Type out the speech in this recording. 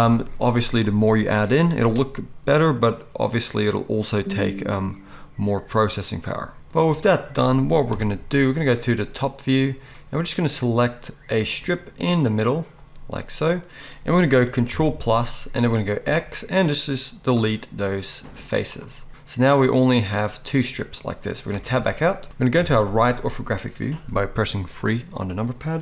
Obviously, the more you add in, it'll look better, but obviously it'll also take more processing power. But with that done, what we're gonna do, we're gonna go to the top view, and we're just gonna select a strip in the middle, like so. And we're gonna go Control+, and then we're gonna go X, and just delete those faces. So now we only have 2 strips like this. We're gonna tab back out. We're gonna go to our right orthographic view by pressing 3 on the number pad.